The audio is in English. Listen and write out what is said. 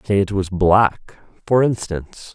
It was black, for instance.